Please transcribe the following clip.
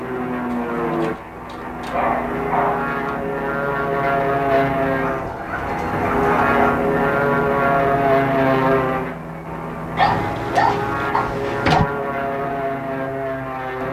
(no speech)